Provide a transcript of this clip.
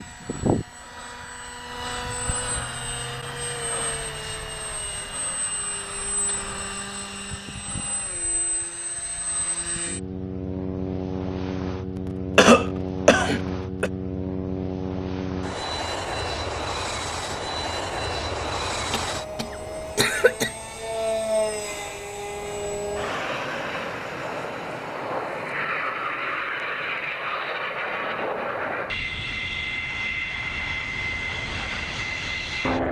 (no speech)